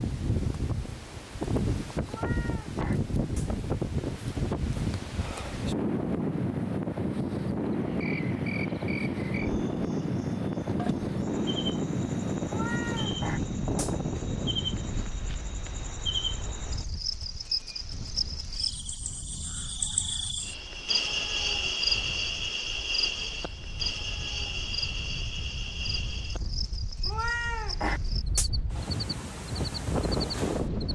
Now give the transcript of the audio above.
(no speech)